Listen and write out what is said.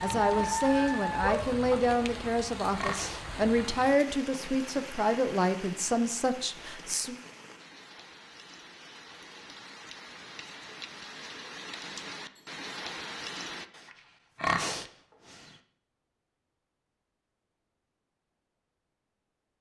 As I was saying, when I can lay down the cares of office and retire to the sweets of private life in some such